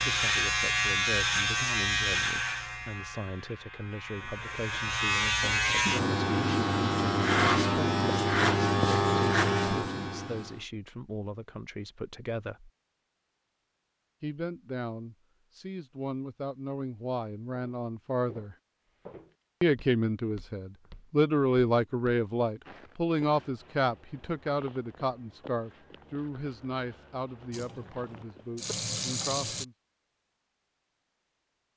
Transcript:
The study of sexual inversion began in Germany, and the scientific and literary publications dealing with homosexuality those issued from all other countries put together. He bent down, seized one without knowing why, and ran on farther. It came into his head, literally like a ray of light. Pulling off his cap, he took out of it a cotton scarf, drew his knife out of the upper part of his boot, and crossed himself.